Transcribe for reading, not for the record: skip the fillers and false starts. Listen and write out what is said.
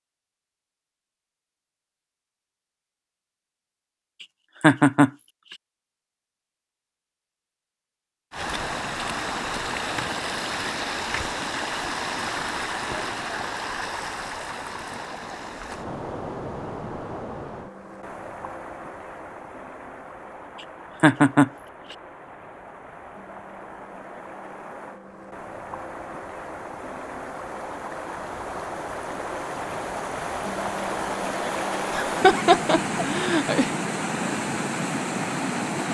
(no speech)